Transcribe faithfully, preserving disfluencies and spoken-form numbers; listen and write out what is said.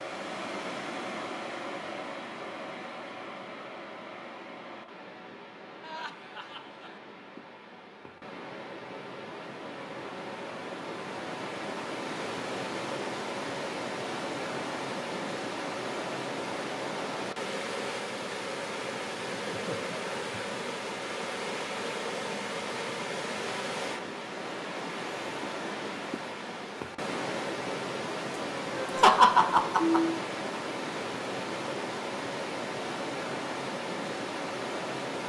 (no speech)